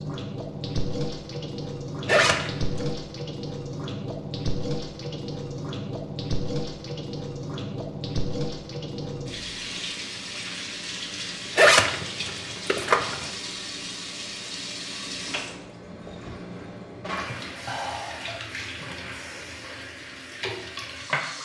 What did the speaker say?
(no speech)